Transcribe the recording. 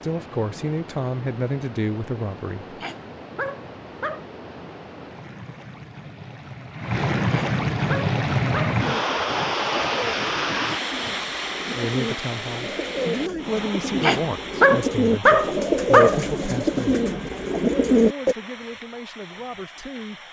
Still, of course, he knew Tom had nothing to do with the robbery. We're near the town hall. Would you mind letting me see the warrants? Asked the inventor. The official cast their net. The warrants for giving information of robbers, too.